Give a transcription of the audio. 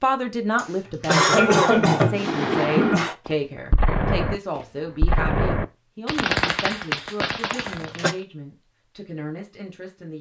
Father did not lift a bag of safe and say, "Take her, take this also, be happy." He only with suspenses drew up the written engagement, took an earnest interest in the